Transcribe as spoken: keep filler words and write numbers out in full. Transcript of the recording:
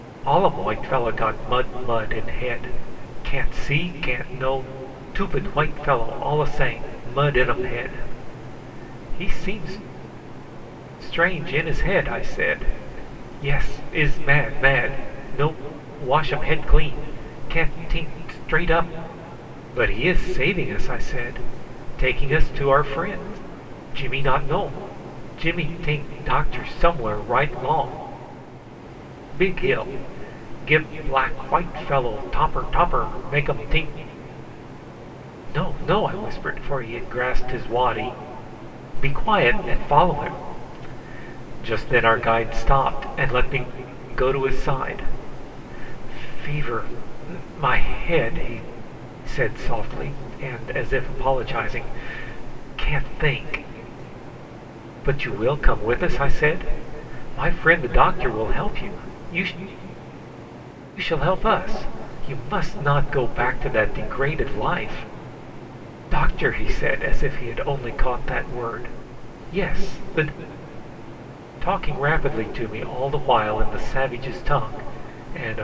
All a white fellow got mud, mud in head. Can't see, can't know. Tupid white fellow, all a same, mud in um head. He seems strange in his head, I said. Yes, is mad, mad. No, wash um head clean. Can't think straight up. But he is saving us, I said. Taking us to our friends. Jimmy not know. Jimmy think doctor somewhere right along. Big hill. Give black white fellow topper topper. Make um think. No, no, I whispered, for he had grasped his waddy. Be quiet and follow him. Just then our guide stopped and let me go to his side. Fever. My head, he said softly, and as if apologizing. Can't think. But you will come with us, I said. My friend the doctor will help you. You, sh you shall help us. You must not go back to that degraded life. Doctor, he said, as if he had only caught that word. Yes, the... talking rapidly to me all the while in the savage's tongue, and